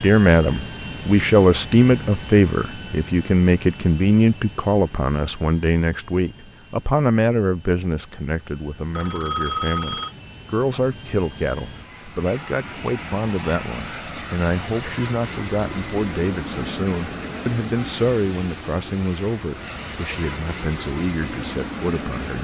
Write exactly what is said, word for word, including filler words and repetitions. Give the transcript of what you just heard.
Dear Madam, we shall esteem it a favor if you can make it convenient to call upon us one day next week, upon a matter of business connected with a member of your family. Girls are kittle cattle, but I've got quite fond of that one, and I hope she's not forgotten poor David so soon, but have been sorry when the crossing was over, if she had not been so eager to set foot upon her